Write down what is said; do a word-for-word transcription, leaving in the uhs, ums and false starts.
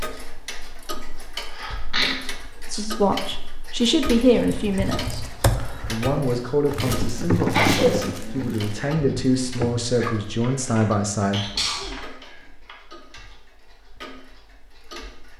Just watch. She should be here in a few minutes. The one was coded from the simple functions. You would retain the two small circles joined side by side.